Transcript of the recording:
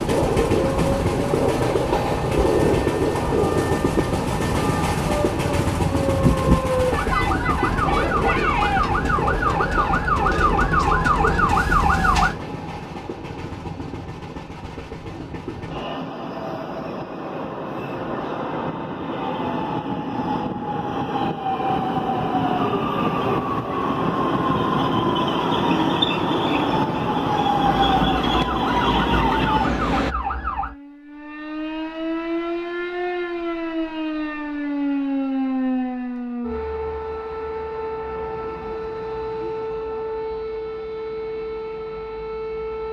(no speech)